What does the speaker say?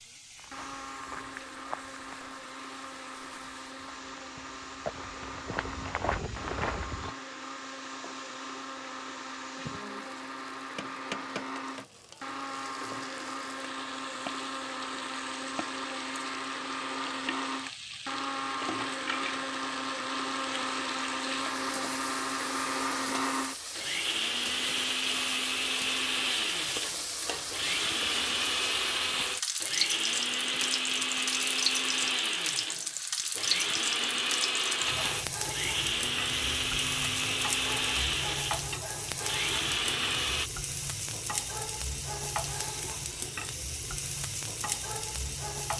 (no speech)